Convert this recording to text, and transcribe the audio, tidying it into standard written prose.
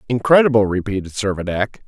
Incredible, repeated Servadac.